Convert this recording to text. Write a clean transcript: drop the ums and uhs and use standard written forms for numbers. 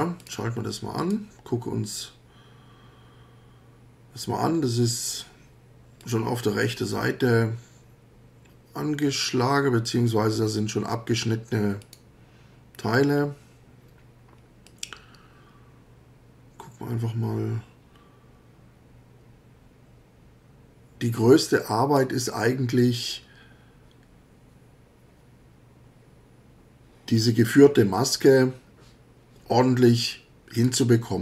Schalten wir das mal an, gucken uns das mal an. Das ist schon auf der rechten Seite angeschlagen, beziehungsweise da sind schon abgeschnittene Teile. Gucken wir einfach mal. Die größte Arbeit ist eigentlich diese geführte Maske ordentlich hinzubekommen.